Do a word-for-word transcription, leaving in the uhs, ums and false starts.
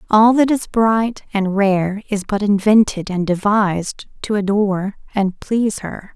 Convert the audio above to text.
All that is bright and rare is but invented and devised to adore and please her.